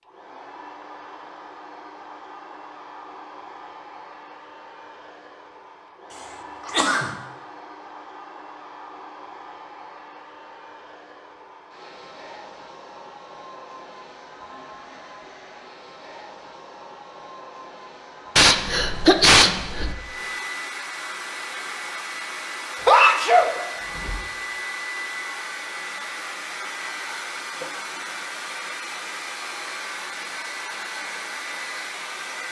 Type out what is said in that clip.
(no speech)